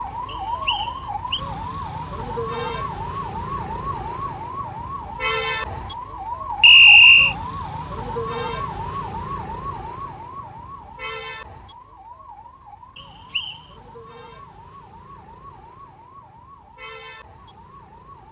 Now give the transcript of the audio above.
(no speech)